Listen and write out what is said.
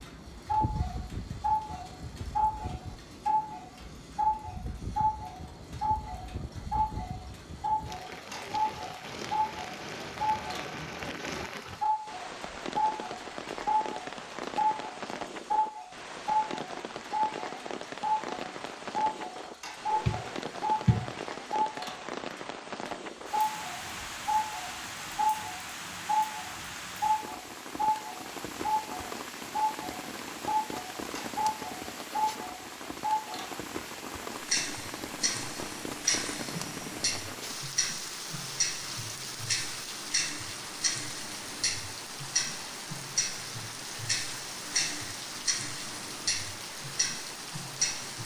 (no speech)